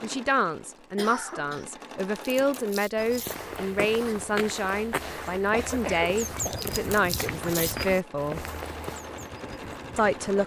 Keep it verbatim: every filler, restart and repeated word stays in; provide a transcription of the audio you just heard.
And she danced, and must dance, over fields and meadows, in rain and sunshine, by night and day, but at night it was the most fearful sight to look